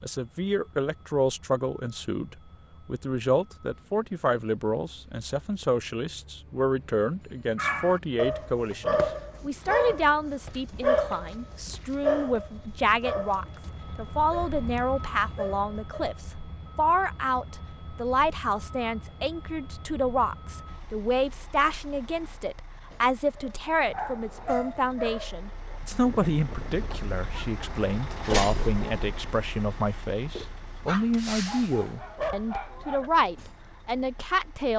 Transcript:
a severe electoral struggle ensued, with the result that 45 Liberals and 7 Socialists were returned against 48 coalitionists. We started down the steep incline, strewn with jagged rocks, to follow the narrow path along the cliffs. Far out, the lighthouse stands anchored to the rocks, the waves dashing against it, as if to tear it from its firm foundation. "It's nobody in particular," she explained, laughing at the expression of my face. "Only an ideal." And to the right, and the cattail